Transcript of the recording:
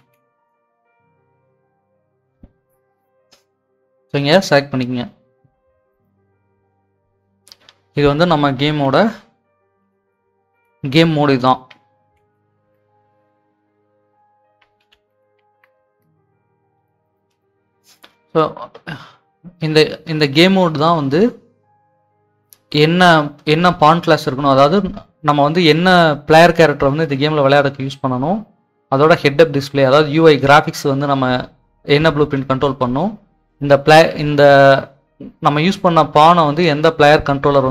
So இங்கே select பண்ணிக்கங்க. இது வந்து நம்ம கேமோட கேம் மோடு தான். ஸோ இந்த கேம் மோடு தான் வந்து என்ன பான் கிளாஸ் இருக்கணும், அதாவது நம்ம வந்து என்ன பிளேயர் கேரக்டர் வந்து இந்த கேமில் விளையாடுறதுக்கு யூஸ் பண்ணணும், அதோட ஹெட்அப் டிஸ்பிளே அதாவது யூஐ கிராஃபிக்ஸ் வந்து நம்ம என்ன ப்ளூ பிரிண்ட் கண்ட்ரோல் பண்ணணும், இந்த நம்ம யூஸ் பண்ண பானை வந்து எந்த பிளேயர் கண்ட்ரோலர்